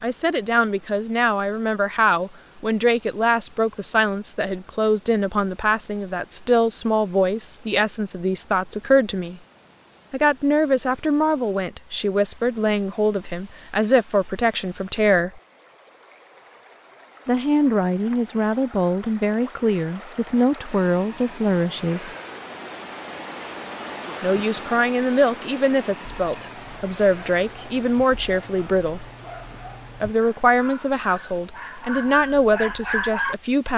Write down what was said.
I set it down because now I remember how, when Drake at last broke the silence that had closed in upon the passing of that still, small voice, the essence of these thoughts occurred to me. "I got nervous after Marvel went," she whispered, laying hold of him, as if for protection from terror. "The handwriting is rather bold and very clear, with no twirls or flourishes." "No use crying in the milk, even if it's spilt," observed Drake, even more cheerfully brutal. Of the requirements of a household, and did not know whether to suggest a few pounds